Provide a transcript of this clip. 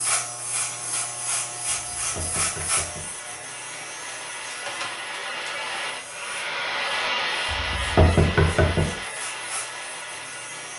(no speech)